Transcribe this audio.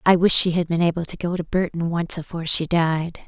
I wish she had been able to go to Burton once afore she died.